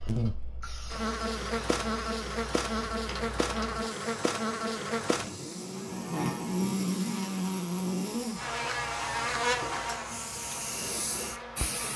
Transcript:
(no speech)